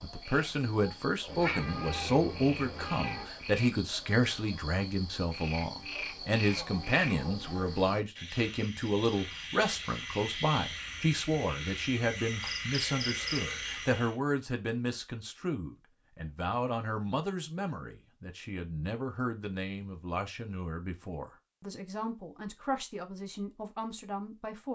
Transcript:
But the person who had first spoken was so overcome that he could scarcely drag himself along, and his companions were obliged to take him to a little restaurant close by. She swore that she had been misunderstood, that her words had been misconstrued, and vowed on her mother's memory that she had never heard the name of Lacheneur before. This example, and crushed the opposition of Amsterdam by force.